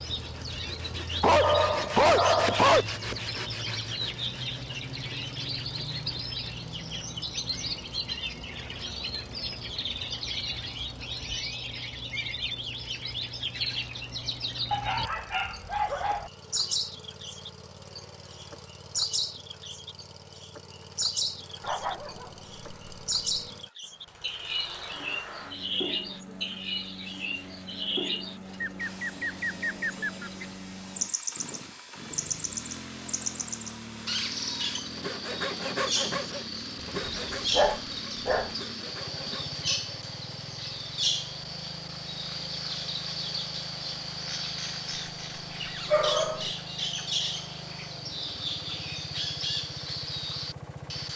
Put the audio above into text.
(no speech)